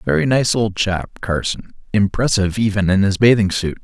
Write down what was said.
Very nice old chap, Carson. Impressive even in his bathing suit.